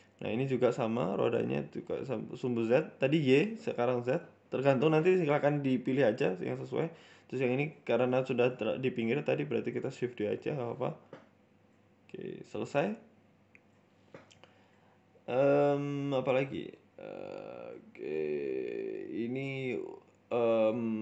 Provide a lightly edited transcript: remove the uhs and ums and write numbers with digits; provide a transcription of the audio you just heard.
Nah, ini juga sama, rodanya juga sumbu Z, tadi Y, sekarang Z. Tergantung, nanti silakan dipilih aja yang sesuai. Terus yang ini karena sudah di pinggir tadi, berarti kita shift D aja, gak apa-apa. Oke, selesai. Apalagi? Oke, ini